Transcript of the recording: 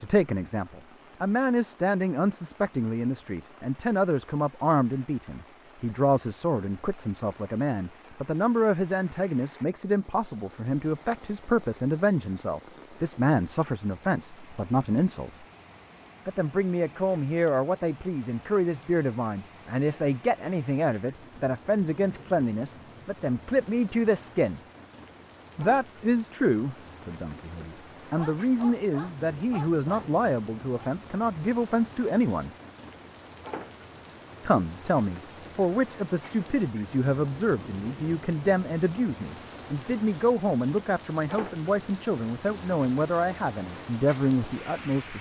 To take an example, a man is standing unsuspectingly in the street, and 10 others come up armed and beat him. He draws his sword and quits himself like a man, but the number of his antagonists makes it impossible for him to effect his purpose and avenge himself. This man suffers an offense, but not an insult. Let them bring me a comb here or what they please, and curry this beard of mine, and if they get anything out of it that offends against cleanliness, let them clip me to the skin. That is true, said Don Quixote, and the reason is that he who is not liable to offense cannot give offense to anyone. Come, tell me, for which of the stupidities you have observed in me do you condemn and abuse me, and bid me go home and look after my house and wife and children without knowing whether I have any, endeavoring with the utmost